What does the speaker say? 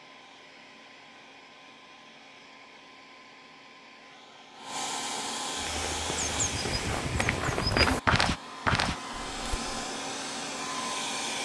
(no speech)